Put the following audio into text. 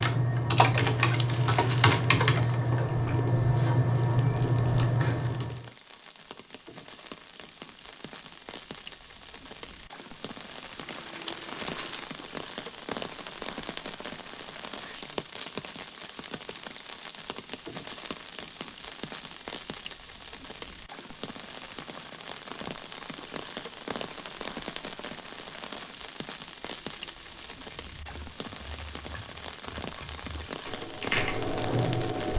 (no speech)